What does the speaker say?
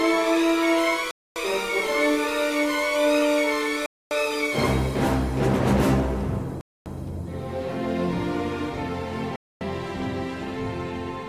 (no speech)